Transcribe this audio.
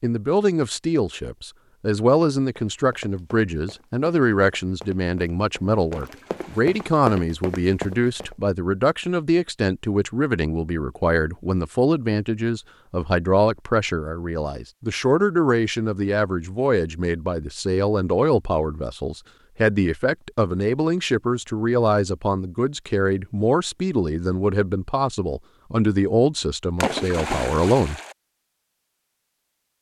In the building of steel ships, as well as in the construction of bridges and other erections demanding much metalwork, great economies will be introduced by the reduction of the extent to which riveting will be required when the full advantages of hydraulic pressure are realized. The shorter duration of the average voyage made by the sail and oil-powered vessels had the effect of enabling shippers to realize upon the goods carried more speedily than would have been possible under the old system of sail power alone.